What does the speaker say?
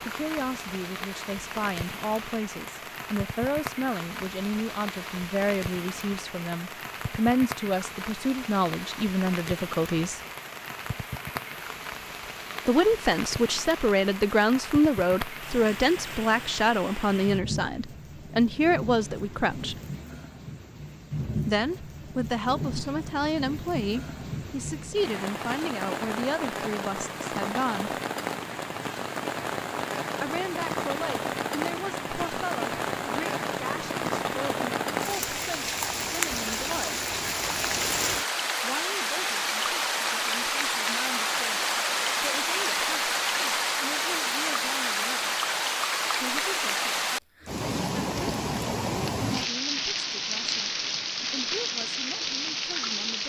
The curiosity with which they spy into all places, and the thorough smelling which any new object invariably receives from them, commends to us the pursuit of knowledge even under difficulties. The wooden fence which separated the grounds from the road threw a dense black shadow upon the inner side, and here it was that we crouched. Then, with the help of some Italian employee, he succeeded in finding out where the other 3 busts had gone. I ran back for light, and there was the poor fellow, a great gash in his throat and the whole place swimming in blood. Winding over and his mind was dead. There was only a half and it was real down the river. There was a second. And here it was he met him and killed him on the